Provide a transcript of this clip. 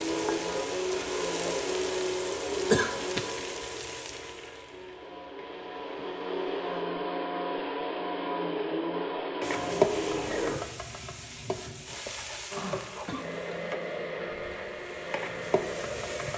(no speech)